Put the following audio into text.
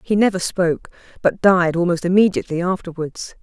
He never spoke, but died almost immediately afterwards.